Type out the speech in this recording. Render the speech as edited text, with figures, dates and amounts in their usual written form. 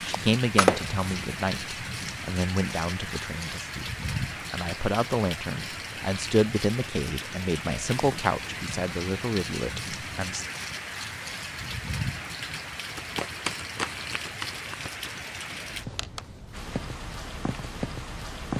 He came again to tell me good night, and then went down to the train to sleep. And I put out the lantern, and stood within the cave, and made my simple couch beside the little rivulet, and